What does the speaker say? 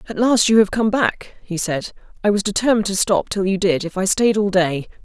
"At last you have come back," he said. "I was determined to stop till you did, if I stayed all day.